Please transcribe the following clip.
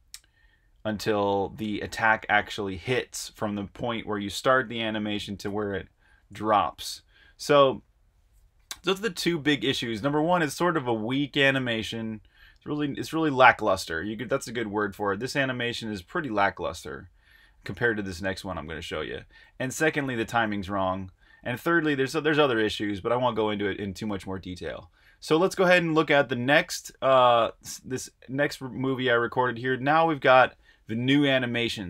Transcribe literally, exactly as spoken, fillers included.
until the attack actually hits from the point where you start the animation to where it drops. So those are the two big issues. Number one, it's sort of a weak animation. It's really, it's really lackluster. You could, that's a good word for it. This animation is pretty lackluster compared to this next one I'm going to show you. And secondly, the timing's wrong. And thirdly, there's there's other issues, but I won't go into it in too much more detail. So let's go ahead and look at the next uh, this next movie I recorded here. Now we've got the new animation.